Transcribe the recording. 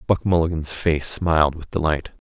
Buck Mulligan's face smiled with delight.